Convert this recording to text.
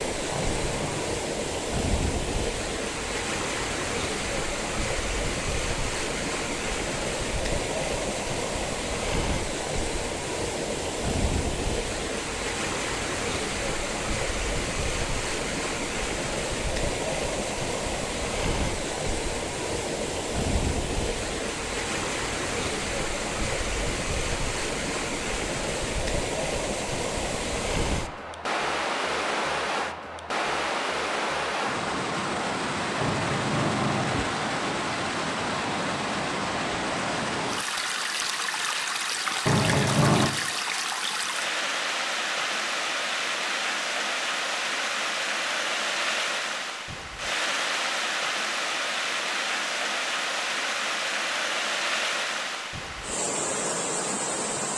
(no speech)